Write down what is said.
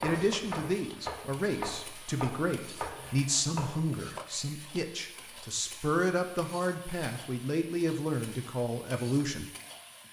In addition to these, a race, to be great, needs some hunger, some itch, to spur it up the hard path we lately have learned to call evolution.